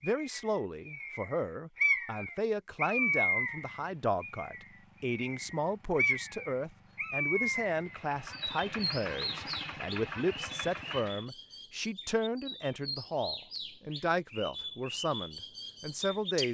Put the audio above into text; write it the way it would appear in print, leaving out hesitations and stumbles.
Very slowly, for her, Anthea climbed down from the high dog-cart, aiding Small Porges to earth, and with his hand clasped tight in hers, and with lips set firm, she turned and entered the hall. And Dykvelt were summoned, and several days